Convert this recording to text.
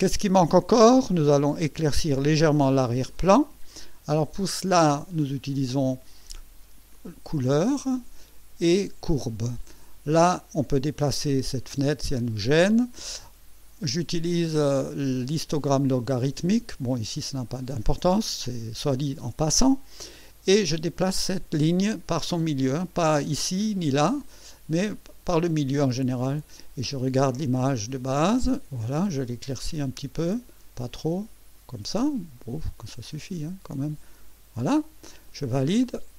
Qu'est-ce qui manque encore? Nous allons éclaircir légèrement l'arrière-plan. Alors pour cela, nous utilisons couleur et courbe. Là, on peut déplacer cette fenêtre si elle nous gêne. J'utilise l'histogramme logarithmique. Bon, ici, ça n'a pas d'importance, c'est soit dit en passant. Et je déplace cette ligne par son milieu, pas ici ni là, mais par le milieu en général. Et je regarde l'image de base. Voilà, je l'éclaircis un petit peu, pas trop, comme ça. Bon, ça suffit hein, quand même. Voilà, je valide.